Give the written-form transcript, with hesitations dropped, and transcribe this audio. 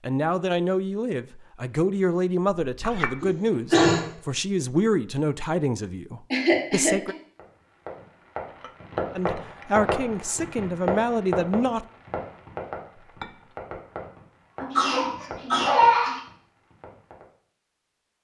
And now that I know ye live, I go to your lady mother to tell her the good news, for she is weary to know tidings of you. The sacred and our king sickened of a malady that not